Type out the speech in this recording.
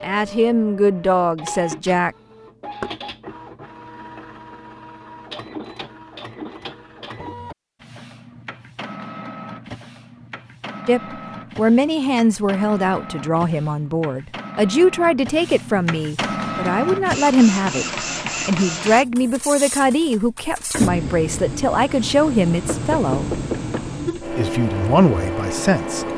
"At him, good dog," says Jack. Ship, where many hands were held out to draw him on board. A Jew tried to take it from me, but I would not let him have it, and he dragged me before the Cadi, who kept my bracelet till I could show him its fellow. Is viewed in one way by sense,